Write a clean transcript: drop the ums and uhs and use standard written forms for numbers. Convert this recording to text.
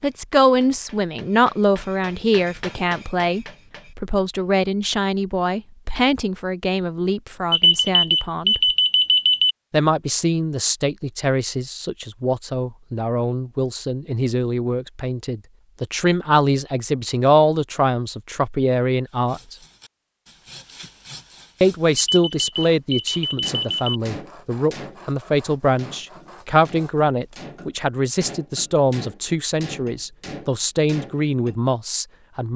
"Let's go in swimming, not loaf around here if we can't play," proposed a red and shiny boy, panting for a game of leapfrog in Sandy Pond. There might be seen the stately terraces such as Watteau and our own Wilson in his earlier works painted, the trim alleys exhibiting all the triumphs of Tropierian art. The gateway still displayed the achievements of the family, the rook and the fatal branch, carved in granite, which had resisted the storms of 2 centuries, though stained green with moss and